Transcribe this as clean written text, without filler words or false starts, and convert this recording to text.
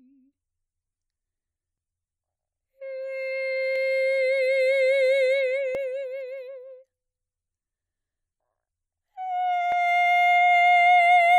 (no speech)